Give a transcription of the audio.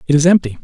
It is empty.